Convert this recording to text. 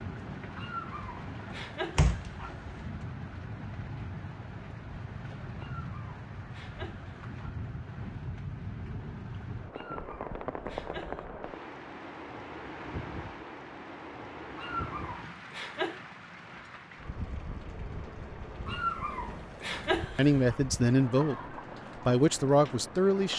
Mining methods then involved, by which the rock was thoroughly